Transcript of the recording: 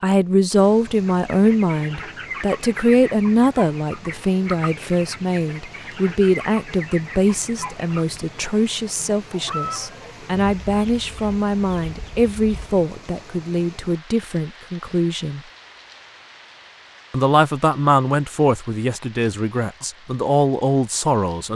I had resolved in my own mind that to create another like the fiend I had first made would be an act of the basest and most atrocious selfishness, and I banished from my mind every thought that could lead to a different conclusion. And the life of that man went forth with yesterday's regrets, and all old sorrows,